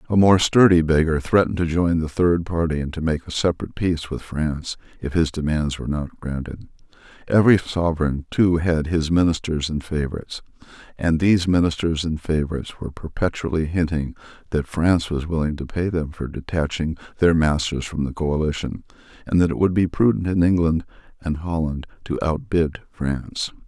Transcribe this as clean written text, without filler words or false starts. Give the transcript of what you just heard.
A more sturdy beggar threatened to join the third party and to make a separate peace with France if his demands were not granted. Every sovereign, too, had his ministers and favorites, and these ministers and favorites were perpetually hinting that France was willing to pay them for detaching their masters from the coalition, and that it would be prudent in England and Holland to outbid France.